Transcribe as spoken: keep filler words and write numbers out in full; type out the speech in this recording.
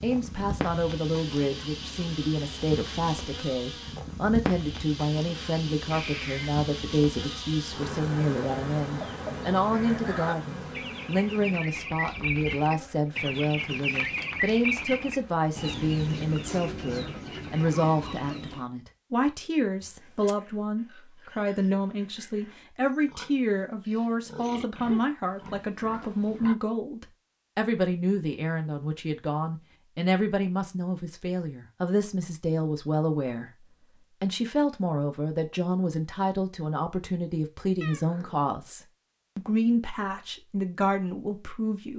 Ames passed on over the low bridge, which seemed to be in a state of fast decay, unattended to by any friendly carpenter now that the days of its use were so nearly at an end, and on into the garden, lingering on the spot when we had last said farewell to Lily. But Ames took his advice as being in itself good, and resolved to act upon it. "Why tears, beloved one?" cried the gnome anxiously. "Every tear of yours falls upon my heart like a drop of molten gold." Everybody knew the errand on which he had gone, and everybody must know of his failure. Of this Missus Dale was well aware, and she felt, moreover, that John was entitled to an opportunity of pleading his own cause. "The green patch in the garden will prove you